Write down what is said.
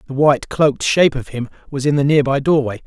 The white, cloaked shape of him was in the nearby doorway,